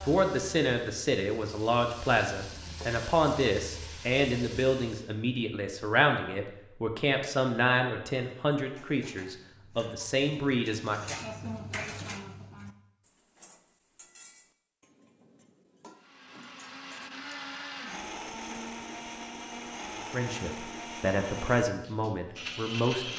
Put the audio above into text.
Toward the center of the city was a large plaza, and upon this, and in the buildings immediately surrounding it, were camped some 900 or 1000 creatures of the same breed as my cattle. Friendship that at the present moment were most